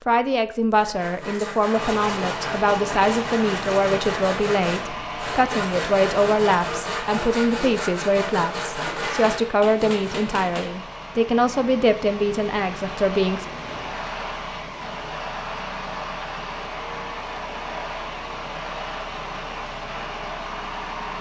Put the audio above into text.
Fry the eggs in butter in the form of an omelet about the size of the meat over which it will be laid, cutting it where it overlaps and putting the pieces where it laps, so as to cover the meat entirely. They can also be dipped in beaten eggs after being